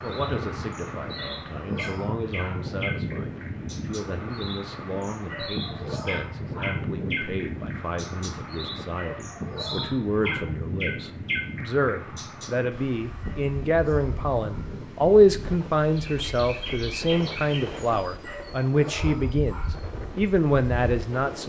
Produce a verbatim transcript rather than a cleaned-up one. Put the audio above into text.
But what does it signify now, Connie, so long as I am satisfied and feel that even this long and painful suspense is amply repaid by five minutes of your society, or two words from your lips? Observe, that a bee, in gathering pollen, always confines herself to the same kind of flower on which she begins, even when that is not